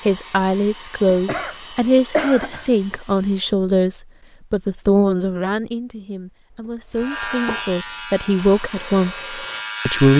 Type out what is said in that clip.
His eyelids closed, and his head sank on his shoulders, but the thorns ran into him and were so painful that he woke at once. Naturally,